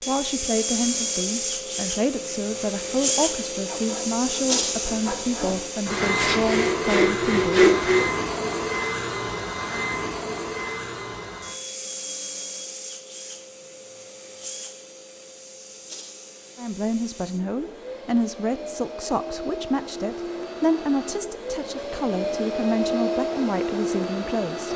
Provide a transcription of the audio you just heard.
While she played the Hymns of Thee, and played it so that a full orchestra seemed marshalled upon the keyboard under those strong, fine fingers. Rambler in his buttonhole, and his red silk socks, which matched it, lent an artistic touch of colour to the conventional black and white of his evening clothes.